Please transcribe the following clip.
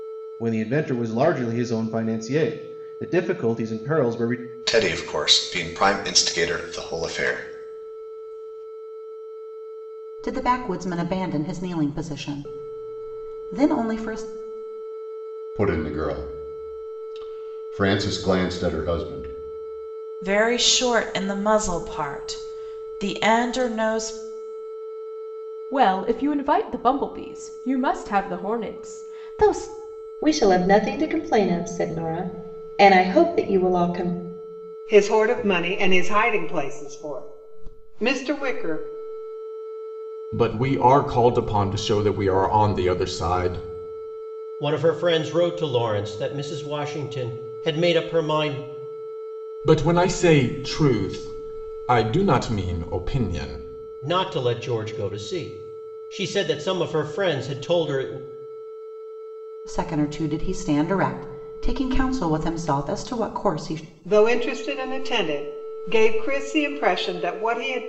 when the inventor was largely his own financier. The difficulties and perils were Teddy, of course, being prime instigator of the whole affair. Did the backwoodsman abandon his kneeling position? Then only for a... Put in the girl. Frances glanced at her husband. Very short in the muzzle part. The end or nose... Well, if you invite the bumblebees, you must have the hornets. Those... We shall have nothing to complain of, said Nora, and I hope that you will all come... His hoard of money and his hiding places for it. Mr. Wicker... But we are called upon to show that we are on the other side. One of her friends wrote to Lawrence that Mrs. Washington had made up her mind. But when I say truth, I do not mean opinion. Not to let George go to sea. She said that some of her friends had told her it... A second or two did he stand erect, taking counsel with himself as to what course he... Though interested and attentive, gave Chris the impression that what he had...